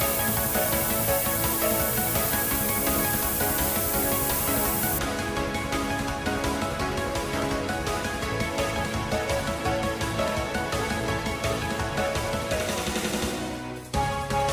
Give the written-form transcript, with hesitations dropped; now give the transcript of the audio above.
(no speech)